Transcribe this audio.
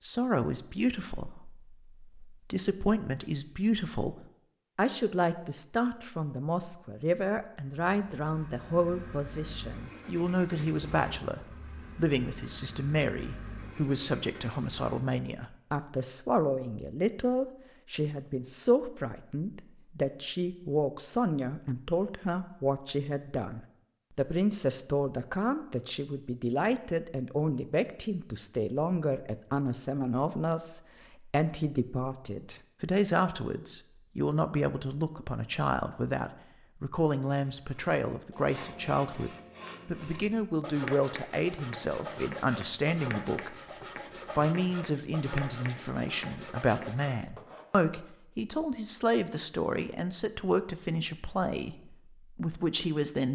Sorrow is beautiful. Disappointment is beautiful. I should like to start from the Moskva River and ride round the whole position. You will know that he was a bachelor, living with his sister Mary, who was subject to homicidal mania. After swallowing a little, she had been so frightened that she woke Sonia and told her what she had done. The princess told the count that she would be delighted and only begged him to stay longer at Anna Semyonovna's, and he departed. For days afterwards, you will not be able to look upon a child without recalling Lamb's portrayal of the grace of childhood. But the beginner will do well to aid himself in understanding the book by means of independent information about the man. He told his slave the story and set to work to finish a play, with which he was then